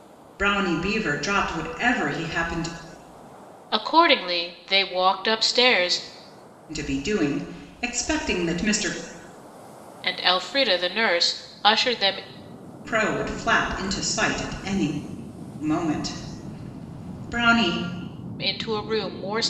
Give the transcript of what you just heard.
Brownie Beaver dropped whatever he happened to. Accordingly, they walked upstairs to be doing, expecting that Mr. and Elfrida the nurse ushered them. Crow would flap into sight at any moment. Brownie into a room more